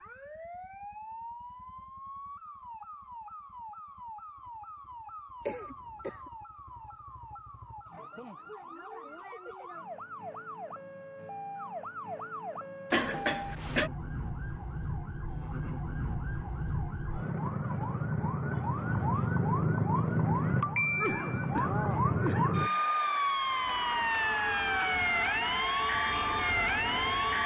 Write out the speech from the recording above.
(no speech)